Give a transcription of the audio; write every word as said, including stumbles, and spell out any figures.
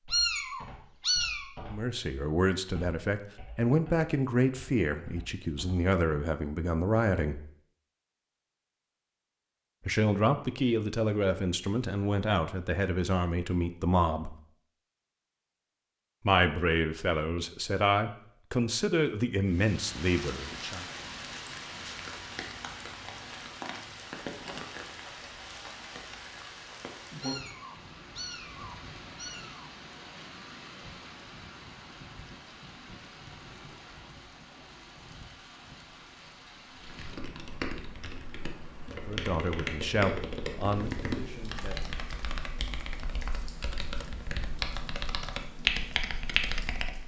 mercy, or words to that effect, and went back in great fear, each accusing the other of having begun the rioting. Michel dropped the key of the telegraph instrument and went out at the head of his army to meet the mob. "My brave fellows," said I, "consider the immense labor of the child. Her daughter would be shouted on the condition that